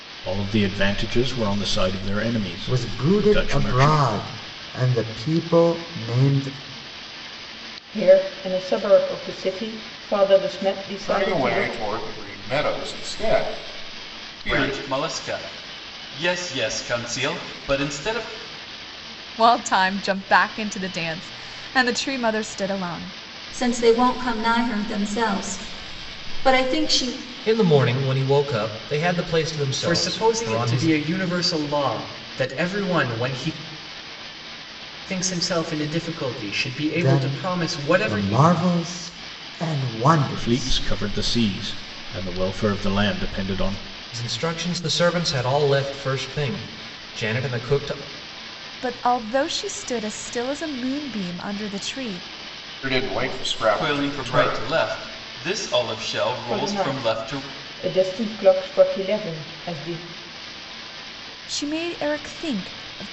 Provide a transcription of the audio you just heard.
All of the advantages were on the side of their enemies. Was booted abroad, and the people named. Here, in a suburb of the city, Father De Smet decided to away toward the green meadows instead. Branch Mollusca. Yes, Conseil, but instead of... Well, Time jumped back into the dance, and the Tree Mother stood alone. Since they won't come nigh her themselves. But I think she... In the morning, when he woke up, they had the place to themselves. For supposing it to be a universal law, that everyone, when he thinks himself in a difficulty, should be able to promise whatever he... marvels and wonders. Fleets covered the seas, and the welfare of the land depended on... His instructions the servants had all left first thing. Janet and the cook to... But although she stood as still as a moonbeam under the tree... She didn't wait for Scrap. Coiling from right to left, this olive shell rolls from left to... A distant clock struck 11 as the... She made Eric think